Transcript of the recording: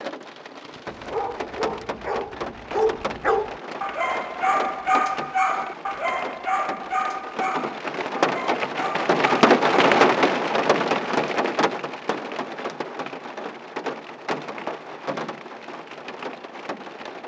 (no speech)